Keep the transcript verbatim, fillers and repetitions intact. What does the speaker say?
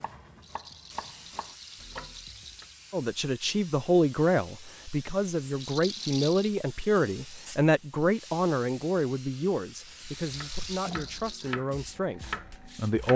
that should achieve the Holy Grail because of your great humility and purity, and that great honor and glory would be yours because you put not your trust in your own strength. And the